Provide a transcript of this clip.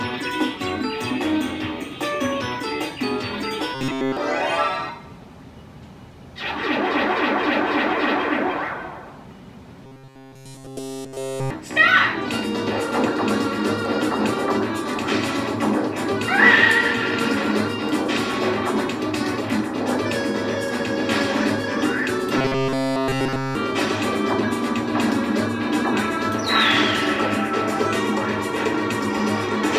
(no speech)